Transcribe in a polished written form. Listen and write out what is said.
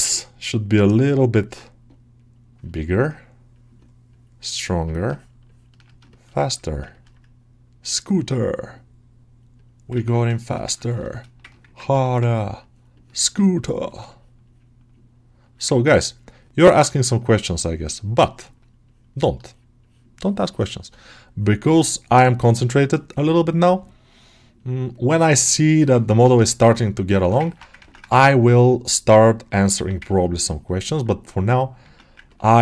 This should be a little bit bigger, stronger, faster. Scooter. We're going faster, harder. Scooter. So guys, you're asking some questions, I guess, but don't ask questions, because I am concentrated a little bit now. When I see that the model is starting to get along, I will start answering probably some questions, but for now